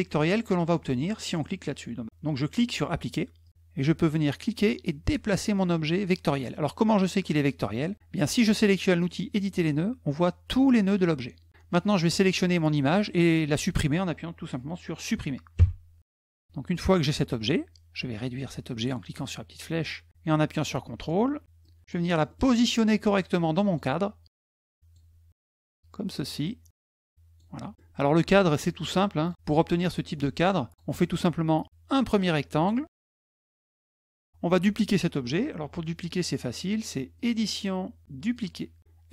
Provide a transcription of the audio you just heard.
vectoriel que l'on va obtenir si on clique là-dessus. Donc je clique sur appliquer et je peux venir cliquer et déplacer mon objet vectoriel. Alors comment je sais qu'il est vectoriel? Bien, si je sélectionne l'outil éditer les nœuds, on voit tous les nœuds de l'objet. Maintenant je vais sélectionner mon image et la supprimer en appuyant tout simplement sur supprimer. Donc une fois que j'ai cet objet, je vais réduire cet objet en cliquant sur la petite flèche et en appuyant sur CTRL. Je vais venir la positionner correctement dans mon cadre, comme ceci. Voilà. Alors le cadre, c'est tout simple, hein. Pour obtenir ce type de cadre, on fait tout simplement un premier rectangle. On va dupliquer cet objet. Alors pour dupliquer, c'est facile, c'est édition, dupliquer.